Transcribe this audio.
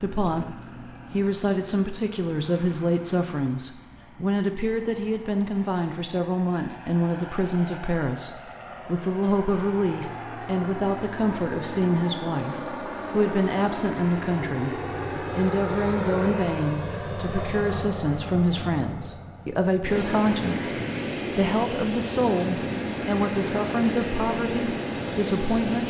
Teapot, he recited some particulars of his late sufferings, when it appeared that he had been confined for several months in one of the prisons of Paris, with little hope of release, and without the comfort of seeing his wife, who had been absent in the country, endeavouring, though in vain, to procure assistance from his friends. Of a pure conscience, the health of the soul, and with the sufferings of poverty, disappointment,